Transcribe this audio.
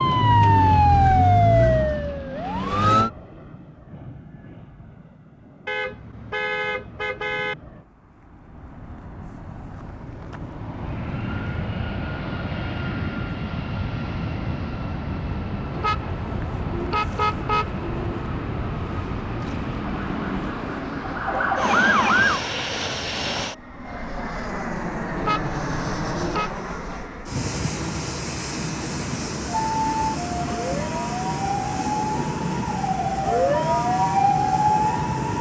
(no speech)